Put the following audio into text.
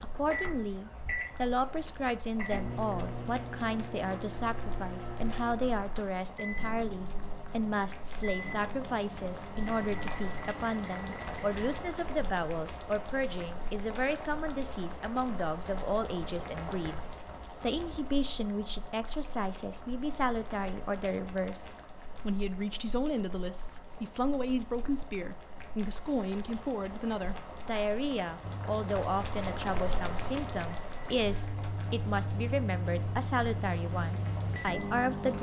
Accordingly, the law prescribes in them all what kinds they are to sacrifice, and how they are to rest entirely, and must slay sacrifices in order to feast upon them. For looseness of the bowels, or purging, is a very common disease among dogs of all ages and breeds. The inhibition which it exercises may be salutary or the reverse. When he had reached his own end of the lists, he flung away his broken spear, and Gascoyne came forward with another. Diarrhea, although often a troublesome symptom, is, it must be remembered, a salutary one. 5 are of the